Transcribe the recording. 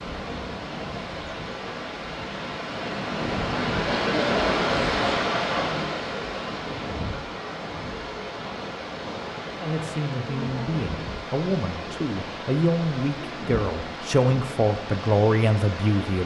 Let's see a human being, a woman too, a young weak girl, showing forth the glory and the beauty of